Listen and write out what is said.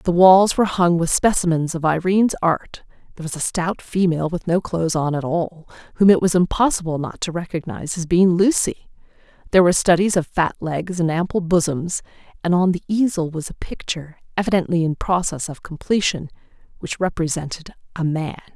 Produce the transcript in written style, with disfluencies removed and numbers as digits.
The walls were hung with specimens of Irene's art. There was a stout female with no clothes on at all, whom it was impossible not to recognize as being Lucy. There were studies of fat legs and ample bosoms, and on the easel was a picture, evidently in process of completion, which represented a man.